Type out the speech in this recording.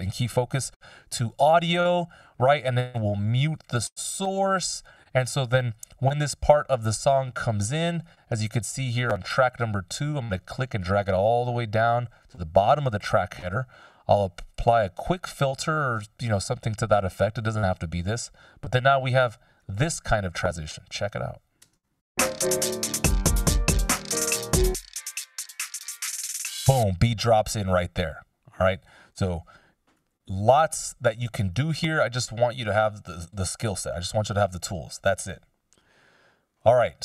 and key focus to audio, right? And then we'll mute the source. And so then when this part of the song comes in, as you can see here on track number 2, I'm going to click and drag it all the way down to the bottom of the track header. I'll apply a quick filter or, you know, something to that effect. It doesn't have to be this. But then now we have this kind of transition. Check it out. Boom, beat drops in right there. All right. So lots that you can do here. I just want you to have the skill set. I just want you to have the tools. That's it. All right.